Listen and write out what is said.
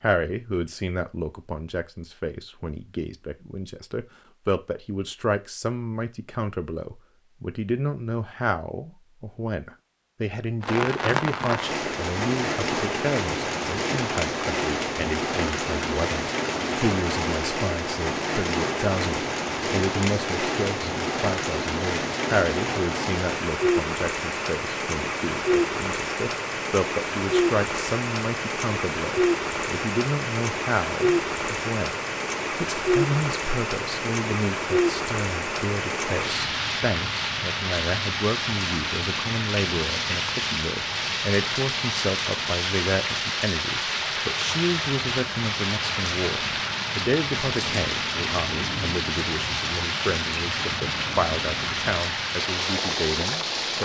Harry, who had seen that look upon Jackson's face when he gazed back at Winchester, felt that he would strike some mighty counter-blow, but he did not know how or when. They had endured every hardship, and they knew how to take care of themselves in any kind of country and in any kind of weather. 2 years of my spy saved 38,000. And with the muscle scarce 5,000 more. Harry, who had seen that look upon Jackson's face when he gazed back at Winchester, felt that he would strike some mighty counter-blow, but he did not know how or when. Fitzfleming's purpose lay beneath that stern, bearded face. Banks, like Mara, had worked in the youth as a common labourer in a cotton mill, and had forced himself up by vigour and energy. But Shields was a veteran of the Mexican War. The day of departure came, and the army, amid the good wishes of many friends in Winchester, filed out of the town, as his duty bade him.